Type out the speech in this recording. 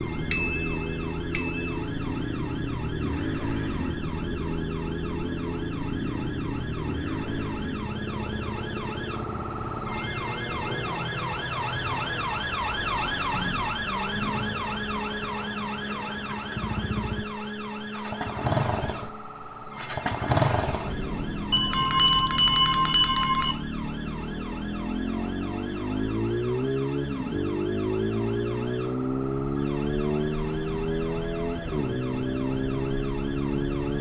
(no speech)